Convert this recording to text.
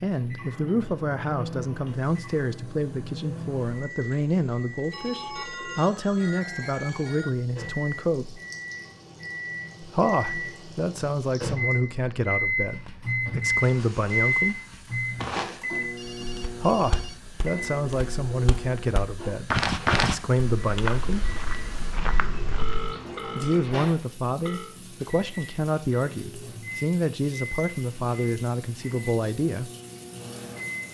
And if the roof of our house doesn't come downstairs to play with the kitchen floor and let the rain in on the goldfish, I'll tell you next about Uncle Wiggily and his torn coat. "Ha! That sounds like someone who can't get out of bed," exclaimed the bunny uncle. "Ha! That sounds like someone who can't get out of bed," exclaimed the bunny uncle. Is he one with the Father? The question cannot be argued, seeing that Jesus apart from the Father is not a conceivable idea.